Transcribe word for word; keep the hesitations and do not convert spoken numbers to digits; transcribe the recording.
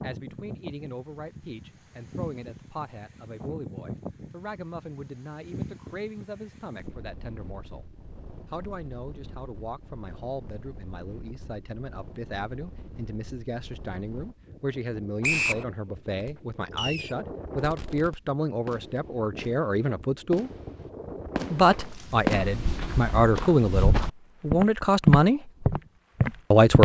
as between eating an overripe peach and throwing it at the pot hat of a bully boy, the ragamuffin would deny even the cravings of his stomach for that tender morsel. How do I know just how to walk from my hall bedroom in my little east side tenement up Fifth Avenue into Missus Gaster's dining room, where she has a million plate on her buffet, with my eyes shut, without fear of stumbling over a step or a chair or even a footstool? But, I added, my ardor cooling a little, won't it cost money? The lights were